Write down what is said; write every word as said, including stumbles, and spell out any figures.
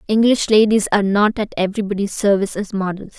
English ladies are not at everybody's service as models.